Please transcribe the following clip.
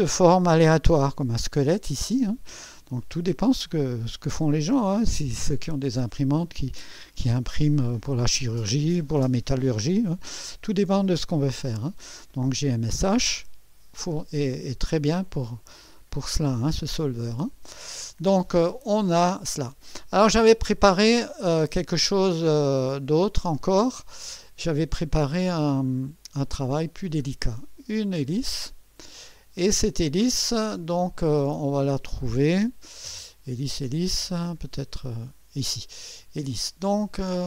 de forme aléatoire, comme un squelette ici, hein. Donc tout dépend de ce que font les gens, hein. Si ceux qui ont des imprimantes qui impriment pour la chirurgie, pour la métallurgie, hein. Tout dépend de ce qu'on veut faire, hein. Donc GMSH est très bien pour cela, hein, ce solver, hein. Donc on a cela. Alors j'avais préparé quelque chose d'autre encore. J'avais préparé un travail plus délicat. Une hélice. Et cette hélice, donc on va la trouver. Hélice, peut-être ici. Hélice. Donc